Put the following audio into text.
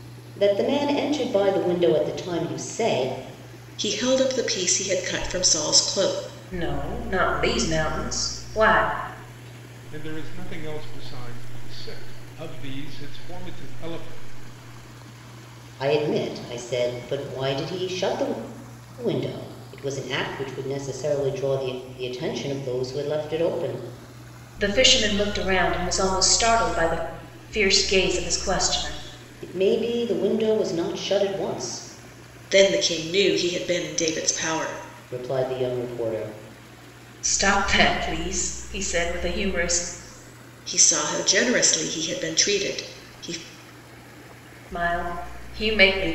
That the man entered by the window at the time you say. He held up the piece he had cut from Saul's cloak. No, not in these mountains. Why? Then there is nothing else besides the set. Of these, its formative element. I admit, I said, but why did he shut the window? It was an act which would necessarily draw the attention of those who had left it open. The fisherman looked around and was almost startled by the fierce gaze of his questioner. It may be the window was not shut at once. Then the king knew he had been in David's power, replied the young reporter. Stop that, please, he said with a humorous. He saw how generously he had been treated. Smile. You make me